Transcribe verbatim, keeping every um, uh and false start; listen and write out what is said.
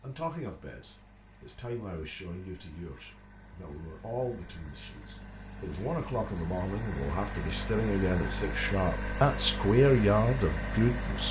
And talking of bed, it's time I was showing you to yours, that we were all between the sheets. It was one o'clock in the morning, and we'll have to be stirring again at six sharp. That square yard of good